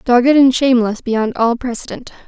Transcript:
Dogged and shameless beyond all precedent,